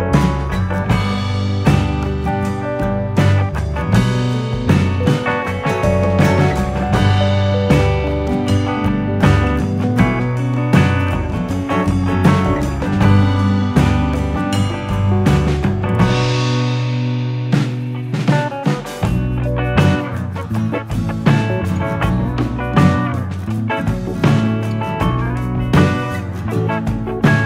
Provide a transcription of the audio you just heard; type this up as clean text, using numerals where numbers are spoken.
(no speech)